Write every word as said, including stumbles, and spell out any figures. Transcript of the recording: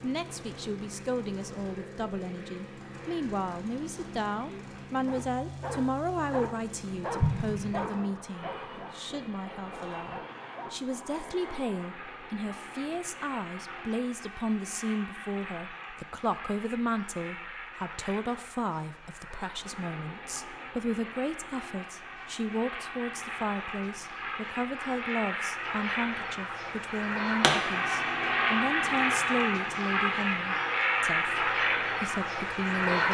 Next week she will be scolding us all with double energy. Meanwhile, may we sit down? Mademoiselle, tomorrow I will write to you to propose another meeting, should my health allow. She was deathly pale, and her fierce eyes blazed upon the scene before her. The clock over the mantel had told off five of the precious moments. But with a great effort, she walked towards the fireplace, recovered her gloves and handkerchief which were in the mantelpiece, and then turned slowly to Lady Henry. "Self," he said quickly in a low voice.